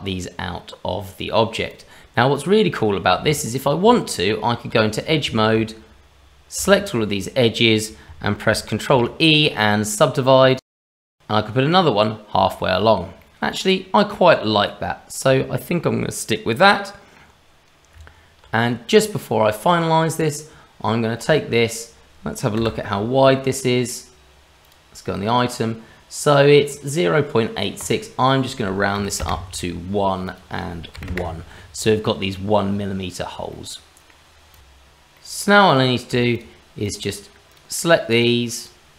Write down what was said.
these out of the object. Now what's really cool about this is if I want to, I could go into edge mode, select all of these edges and press Ctrl E and subdivide, and I could put another one halfway along. Actually, I quite like that, so I think I'm going to stick with that. And just before I finalize this, I'm going to take this, let's have a look at how wide this is. Let's go on the item. So it's 0.86. I'm just going to round this up to 1 and 1. So we've got these 1mm holes. So now all I need to do is just select these,